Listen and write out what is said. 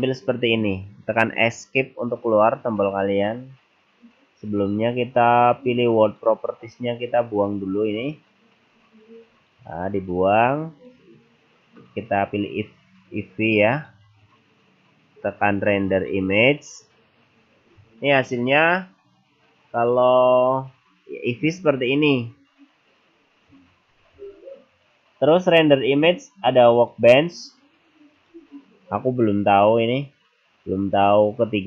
Seperti ini, tekan escape untuk keluar tombol kalian. Sebelumnya kita pilih world propertiesnya, kita buang dulu ini. Nah, dibuang. Kita pilih EV ya. Tekan render image. Ini hasilnya kalau EV seperti ini. Terus render image ada workbench. Aku belum tahu ini. Belum tahu ketiga